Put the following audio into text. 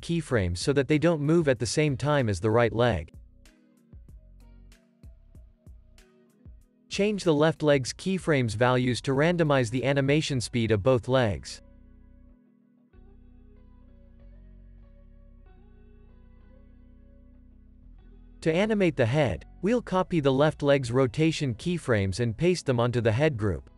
keyframes so that they don't move at the same time as the right leg. Change the left leg's keyframes values to randomize the animation speed of both legs. To animate the head, we'll copy the left leg's rotation keyframes and paste them onto the head group.